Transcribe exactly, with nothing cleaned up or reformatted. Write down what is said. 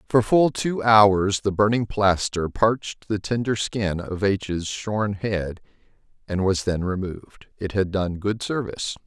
For full two hours the burning plaster parched the tender skin of H's shorn head and was then removed. It had done good service.